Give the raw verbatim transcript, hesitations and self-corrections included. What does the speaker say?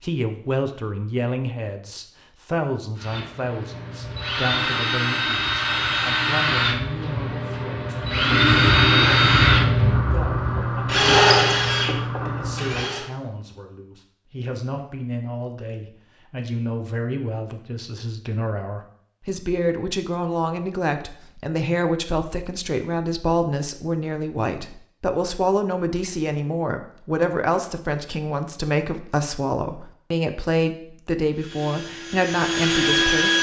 Here weltering yelling heads, thousands and thousands, down to the burning heat, and clambering innumerable floors from the Cyril's hounds were loose. He has not been in all day, and you know very well that this is his dinner hour. His beard, which had grown long in neglect, and the hair which fell thick and straight round his baldness, were nearly white. But we'll swallow no Medici any more, whatever else the French king wants to make us swallow. Being at play the day before, and had not emptied his purse,